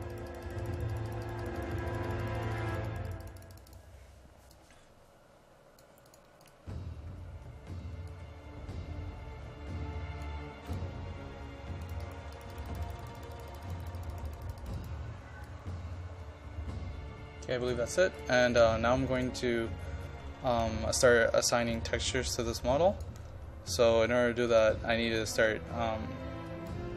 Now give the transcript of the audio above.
I believe that's it, and now I'm going to start assigning textures to this model. So in order to do that, I need to start